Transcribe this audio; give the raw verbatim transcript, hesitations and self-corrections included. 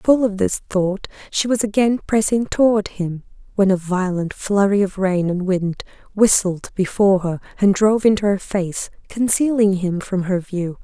Full of this thought, she was again pressing toward him, when a violent flurry of rain and wind whistled before her and drove into her face, concealing him from her view.